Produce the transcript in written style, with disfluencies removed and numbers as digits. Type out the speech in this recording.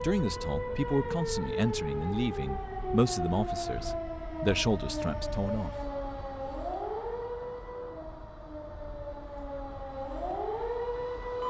During this talk, people were constantly entering and leaving, most of them officers, their shoulder straps torn off.